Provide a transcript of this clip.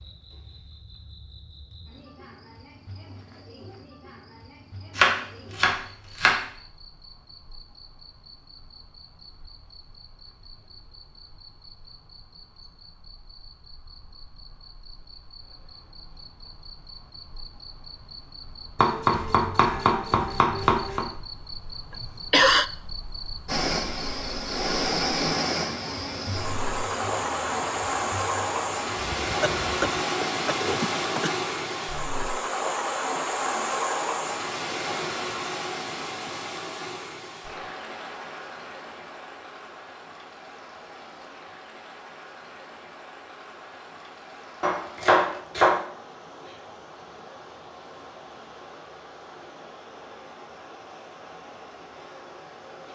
(no speech)